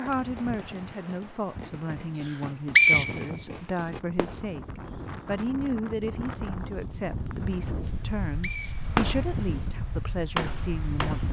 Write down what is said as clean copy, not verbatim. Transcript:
The hearted merchant had no thoughts of letting any one of his daughters die for his sake, but he knew that if he seemed to accept the beast's terms he should at least have the pleasure of seeing them once